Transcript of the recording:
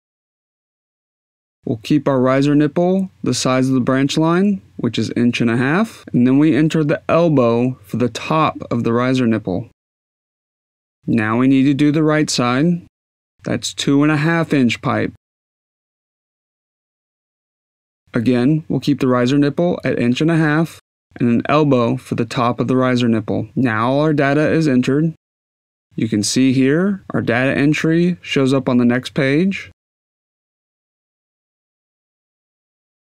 We'll keep our riser nipple the size of the branch line, which is 1.5 inches, and then we enter the elbow for the top of the riser nipple. Now we need to do the right side. That's 2.5 inch pipe. Again, we'll keep the riser nipple at 1.5 inches and an elbow for the top of the riser nipple. Now all our data is entered. You can see here our data entry shows up on the next page.